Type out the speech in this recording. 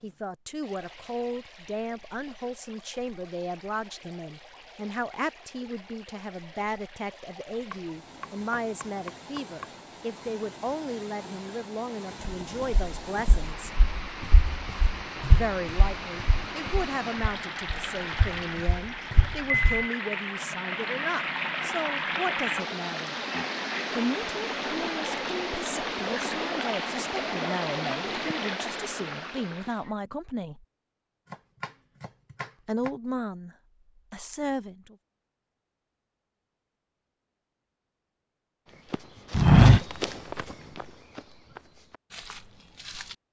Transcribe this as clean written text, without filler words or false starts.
He thought, too, what a cold, damp, unwholesome chamber they had lodged him in, and how apt he would be to have a bad attack of ague and miasmatic fever if they would only let him live long enough to enjoy those blessings. Very likely it would have amounted to the same thing in the end. They would kill me whether you signed it or not. So what does it matter? The little, almost imperceptible signs I have suspected now and then to be winters to see, being without my company. An old man, a servant.